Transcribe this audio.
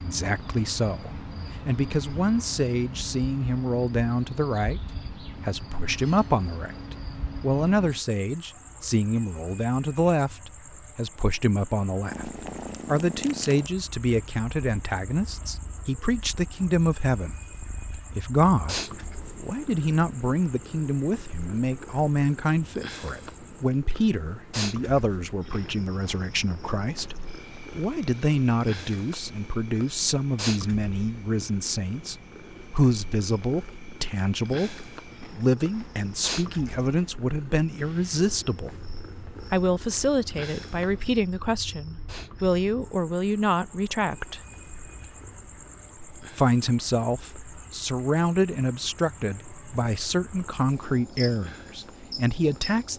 Exactly so. And because one sage, seeing him roll down to the right, has pushed him up on the right, while another sage, seeing him roll down to the left, has pushed him up on the left. Are the two sages to be accounted antagonists? He preached the kingdom of heaven. If God, why did he not bring the kingdom with him and make all mankind fit for it? When Peter and the others were preaching the resurrection of Christ, why did they not adduce and produce some of these many risen saints, whose visible, tangible, living, and speaking evidence would have been irresistible? I will facilitate it by repeating the question. Will you or will you not retract? Finds himself surrounded and obstructed by certain concrete errors, and he attacks